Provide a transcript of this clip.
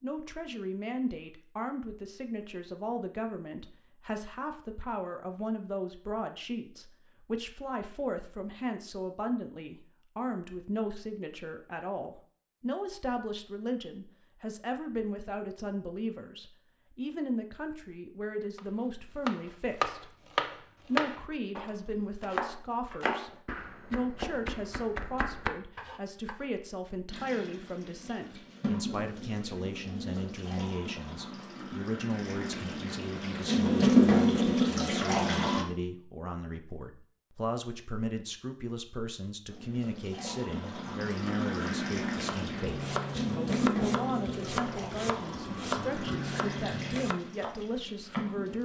No treasury mandate, armed with the signatures of all the government, has half the power of one of those broad sheets, which fly forth from hence so abundantly, armed with no signature at all. No established religion has ever been without its unbelievers, even in the country where it is the most firmly fixed. No creed has been without scoffers. No church has so prospered as to free itself entirely from dissent. In spite of cancellations and interlineations, the original words can easily be distinguished from those which were inserted on the committee or on the report. Clause which permitted scrupulous persons to communicate sitting very narrowly escaped distinct fate. The lawn of the temple gardens stretches with that dim yet delicious verdure